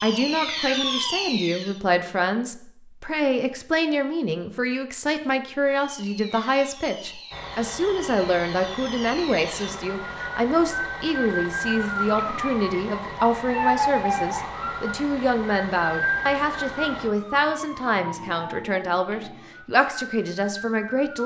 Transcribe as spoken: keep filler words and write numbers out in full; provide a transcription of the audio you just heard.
"I do not quite understand you," replied Franz. "Pray explain your meaning, for you excite my curiosity to the highest pitch. As soon as I learned I could in any way assist you, I most eagerly seized the opportunity of offering my services." The two young men bowed. "I have to thank you a thousand times, count," returned Albert. "You extricated us from a great